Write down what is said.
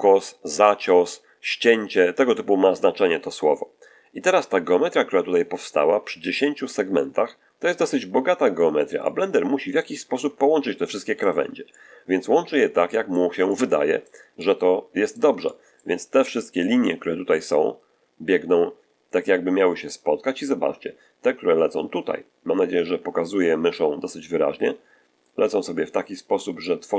ukos, zacios, ścięcie, tego typu ma znaczenie to słowo. I teraz ta geometria, która tutaj powstała przy 10 segmentach, to jest dosyć bogata geometria, a Blender musi w jakiś sposób połączyć te wszystkie krawędzie. Więc łączy je tak, jak mu się wydaje, że to jest dobrze. Więc te wszystkie linie, które tutaj są, biegną tak, jakby miały się spotkać i zobaczcie, te, które lecą tutaj, mam nadzieję, że pokazuję myszą dosyć wyraźnie, lecą sobie w taki sposób, że tworzą